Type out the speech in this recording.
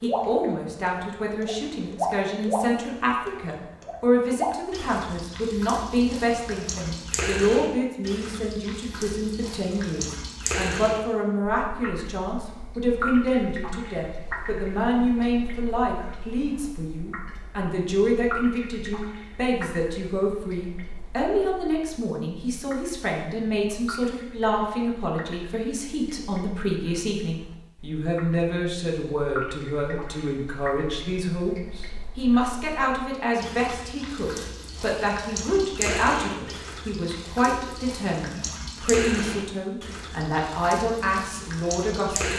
He almost doubted whether a shooting excursion in Central Africa or a visit to the campus would not be the best thing for him. The law bids me send you to prison for 10 years, and but for a miraculous chance would have condemned you to death. But the man you maimed for life pleads for you, and the jury that convicted you begs that you go free. Only on the next morning he saw his friend and made some sort of laughing apology for his heat on the previous evening. You have never said a word to her to encourage these hopes? He must get out of it as best he could, but that he would get out of it, he was quite determined. Pray, mistletoe, and that idle ass, Lord Augustus,